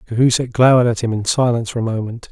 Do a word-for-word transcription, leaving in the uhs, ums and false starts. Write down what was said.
Cahusac glowered at him in silence for a moment.